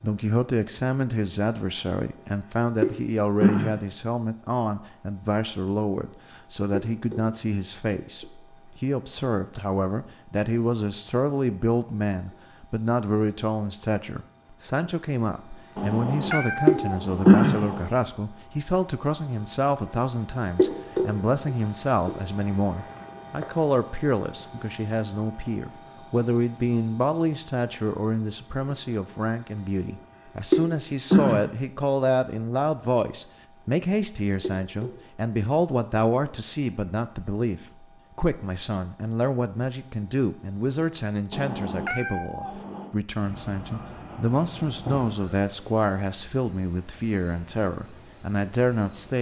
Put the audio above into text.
Don Quixote examined his adversary and found that he already had his helmet on and visor lowered, so that he could not see his face. He observed, however, that he was a sturdily built man, but not very tall in stature. Sancho came up, and when he saw the countenance of the Bachelor Carrasco, he fell to crossing himself 1,000 times, and blessing himself as many more. I call her peerless, because she has no peer, whether it be in bodily stature or in the supremacy of rank and beauty. As soon as he saw it, he called out in loud voice, "Make haste here, Sancho, and behold what thou art to see but not to believe. Quick, my son, and learn what magic can do, and wizards and enchanters are capable of," returned Sancho. "The monstrous nose of that squire has filled me with fear and terror, and I dare not stay